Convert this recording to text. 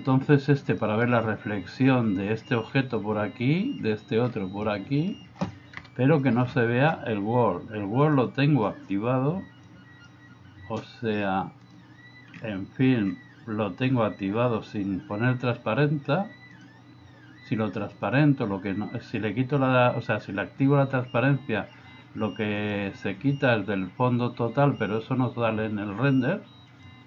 Entonces para ver la reflexión de este objeto por aquí, de este otro por aquí, pero que no se vea el World. El World lo tengo activado, o sea, en Film lo tengo activado sin poner transparenta. Si lo transparento, si le quito si le activo la transparencia, lo que se quita es del fondo total, pero eso no sale en el render.